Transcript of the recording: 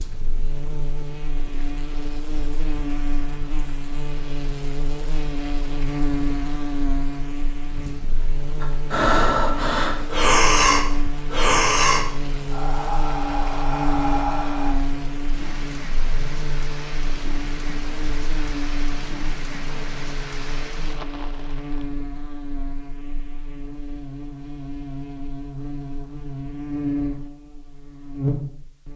(no speech)